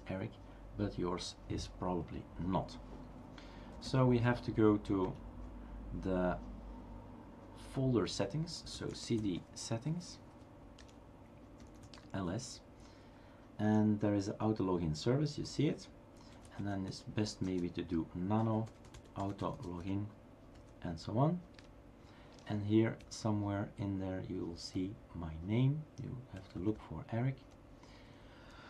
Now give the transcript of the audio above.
Eric, but yours is probably not. So we have to go to the folder settings, so CD settings, ls, and there is an auto login service, you see it, and then it's best maybe to do nano auto login and so on. And here somewhere in there you will see my name. You have to look for Eric.